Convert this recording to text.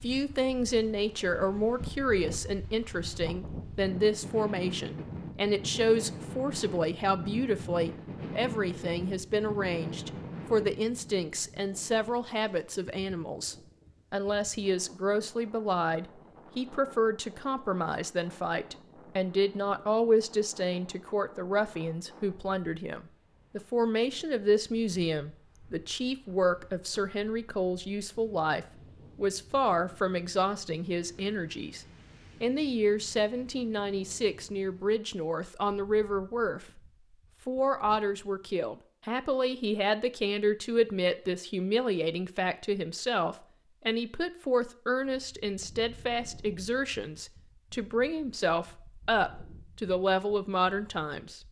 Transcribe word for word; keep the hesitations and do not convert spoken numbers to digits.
Few things in nature are more curious and interesting than this formation, and it shows forcibly how beautifully everything has been arranged for the instincts and several habits of animals. Unless he is grossly belied, he preferred to compromise than fight, and did not always disdain to court the ruffians who plundered him. The formation of this museum, the chief work of Sir Henry Cole's useful life, was far from exhausting his energies. In the year seventeen ninety-six, near Bridgnorth on the River Wherfe, four otters were killed. Happily, he had the candor to admit this humiliating fact to himself, and he put forth earnest and steadfast exertions to bring himself up to the level of modern times.